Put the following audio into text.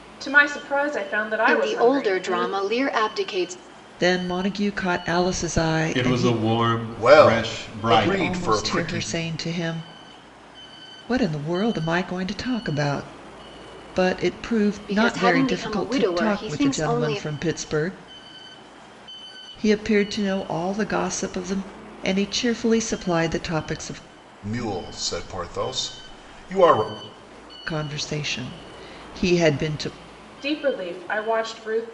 To my surprise, I found that I was hungry. In the older drama, Lear abdicates. Then Montague caught Alice's eye. It was a warm, fresh, bright. Agreed for a quickie. Her saying to him, "What in the world am I going to talk about?" But it proved not very difficult to talk with the gentleman from Pittsburgh. He appeared to know all the gossip of them, and he cheerfully supplied the topics of mules, said Porthos. You are conversation. He had been to Deep Relief. I watched Ruth